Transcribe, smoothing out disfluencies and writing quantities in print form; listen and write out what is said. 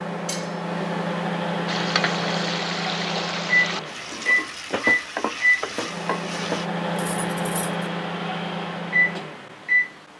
(no speech)